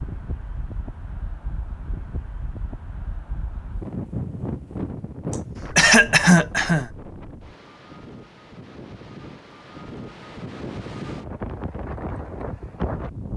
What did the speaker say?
(no speech)